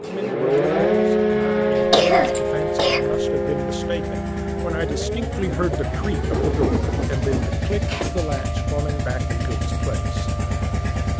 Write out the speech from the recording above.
Must have been mistaken when I distinctly heard the creak of the door and then the click of the latch falling back into its place.